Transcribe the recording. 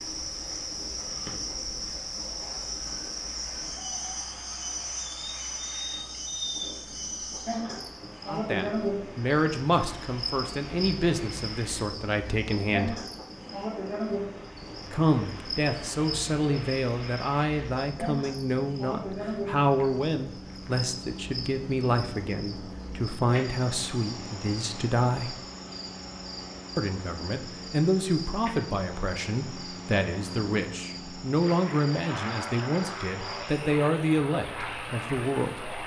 Not that. Marriage must come first in any business of this sort that I take in hand. Come, death so subtly veiled that I, thy coming, know not how or when, lest it should give me life again, to find how sweet it is to die. In government, and those who profit by oppression, that is, the rich, no longer imagine, as they once did, that they are the elect of the world.